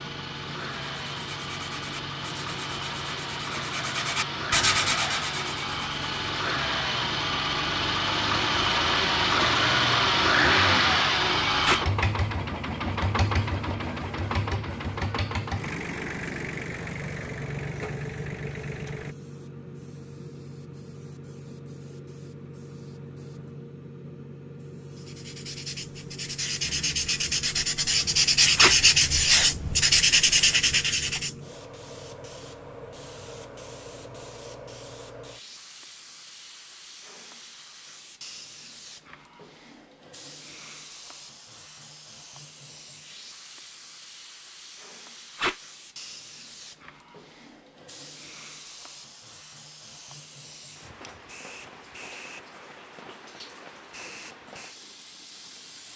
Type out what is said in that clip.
(no speech)